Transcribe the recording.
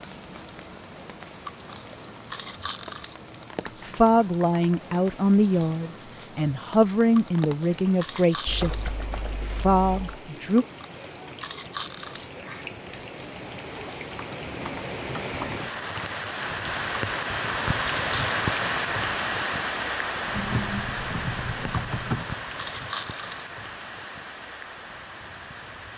Fog lying out on the yards and hovering in the rigging of great ships. Fog drooping